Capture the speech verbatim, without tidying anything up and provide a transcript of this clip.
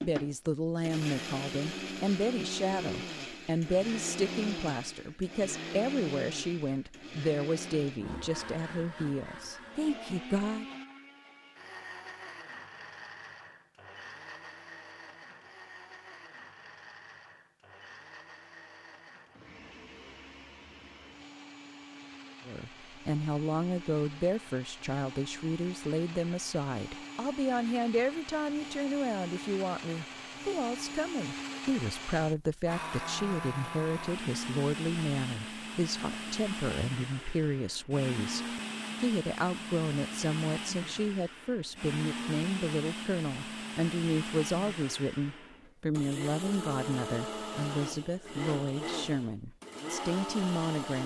Betty's little lamb, they called him, and Betty's shadow, and Betty's sticking plaster, because everywhere she went, there was Davy, just at her heels. Thank you, God. And how long ago their first childish readers laid them aside. I'll be on hand every time you turn around if you want me. Who else coming? He was proud of the fact that she had inherited his lordly manner, his hot temper and imperious ways. He had outgrown it somewhat since she had first been nicknamed the Little Colonel. Underneath was always written, from your loving godmother, Elizabeth Lloyd Sherman. Its dainty monogram